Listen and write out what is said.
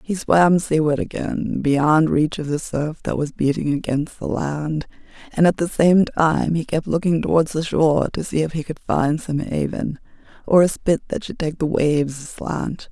He swam seaward again, beyond reach of the surf that was beating against the land, and at the same time he kept looking towards the shore to see if he could find some haven, or a spit that should take the waves aslant.